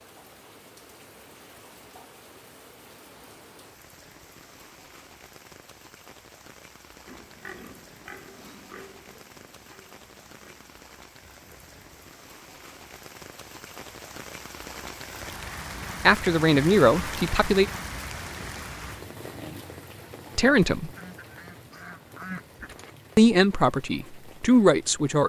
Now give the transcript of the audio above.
After the reign of Nero, he populated Tarentum and property, two rights which are